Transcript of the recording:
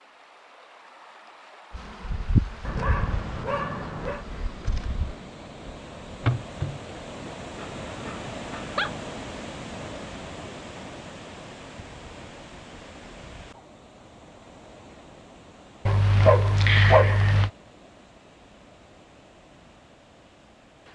(no speech)